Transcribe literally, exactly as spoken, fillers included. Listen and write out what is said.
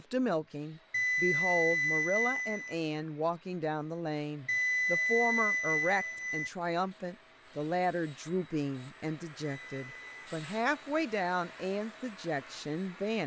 After milking, behold Marilla and Anne walking down the lane, the former erect and triumphant, the latter drooping and dejected. But halfway down, Anne's dejection vanished.